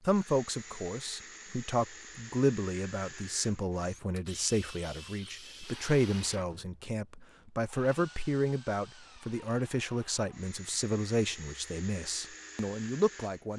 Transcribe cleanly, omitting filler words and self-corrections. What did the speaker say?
Some folks, of course, who talk glibly about the simple life when it is safely out of reach, betray themselves in camp by forever peering about for the artificial excitements of civilization which they miss. And you look like one.